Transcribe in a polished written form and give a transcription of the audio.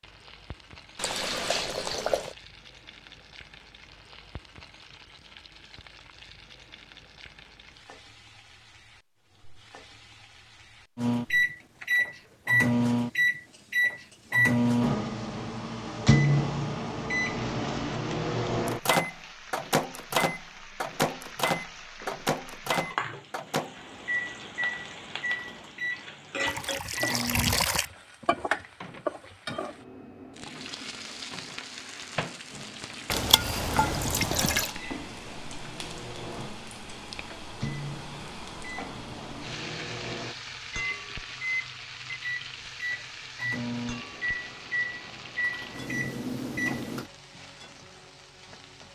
(no speech)